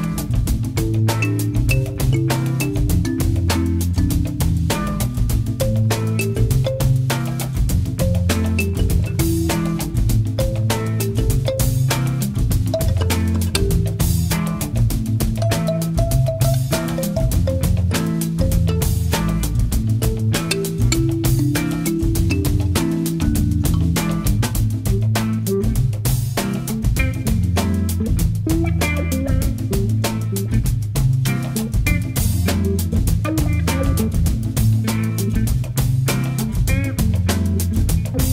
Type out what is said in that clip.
(no speech)